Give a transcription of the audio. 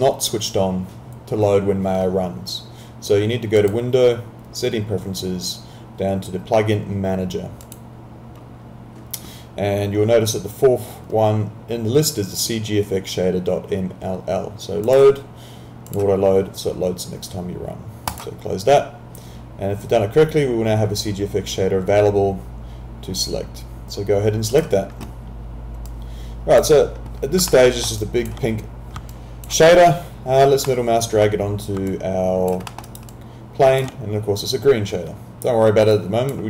not switched on to load when Mayo runs. So you need to go to Window, Setting Preferences, down to the Plugin Manager. And you'll notice that the fourth one in the list is the CGFX-Shader.mll. So load, auto load, so it loads the next time you run. So close that. And if you've done it correctly, we will now have a CGFX shader available to select. So go ahead and select that. Right, so at this stage, this is the big pink shader. Let's middle mouse drag it onto our plane, and of course it's a green shader. Don't worry about it at the moment.